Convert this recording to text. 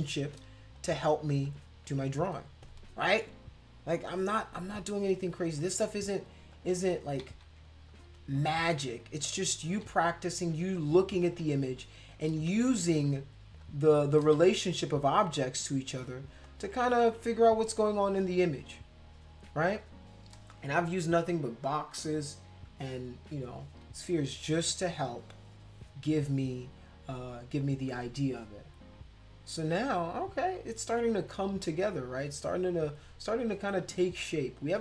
to help me do my drawing, right? Like I'm not doing anything crazy. This stuff isn't like magic. It's just you practicing, you looking at the image and using the relationship of objects to each other to kind of figure out what's going on in the image, right? And I've used nothing but boxes and, you know, spheres just to help give me the idea of it. So now, okay, it's starting to come together, right? Starting to kind of take shape. We have